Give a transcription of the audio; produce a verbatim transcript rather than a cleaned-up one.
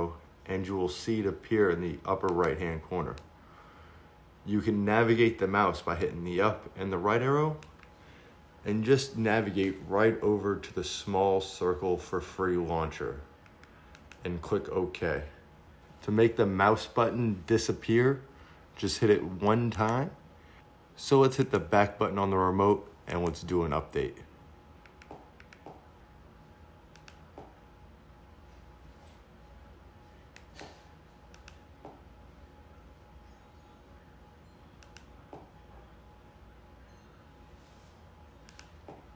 and you will see it appear in the upper right hand corner. You can navigate the mouse by hitting the up and the right arrow and just navigate right over to the small circle for free launcher and click OK. To make the mouse button disappear, just hit it one time. So let's hit the back button on the remote and let's do an update.